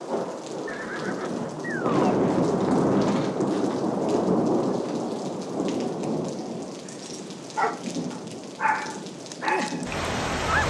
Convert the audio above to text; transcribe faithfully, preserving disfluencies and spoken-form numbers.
Ah!